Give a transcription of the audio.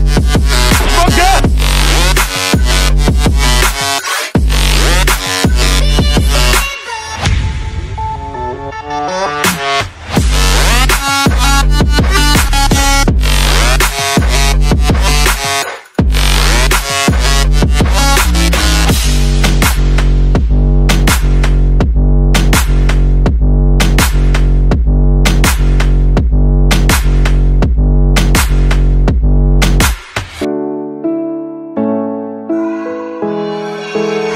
(no speech)